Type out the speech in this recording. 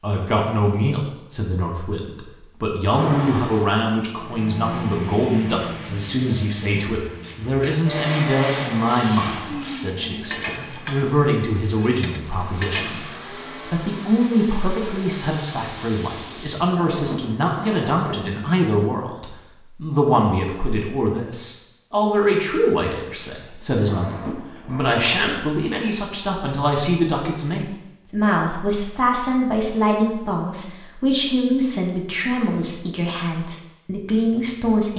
"I've got no meal," said the North Wind, "but yonder you have a ram which coins nothing but golden ducats as soon as you say to it, 'There isn't any doubt in my mind,'" said Shakespeare, reverting to his original proposition, that the only perfectly satisfactory life is under a system not yet adopted in either world, the one we have quitted or this. "All very true, I dare say," said his mother, "but I shan't believe any such stuff until I see the ducats made." The mouth was fastened by sliding thongs, which he loosened with tremulous, eager hand. The gleaming stones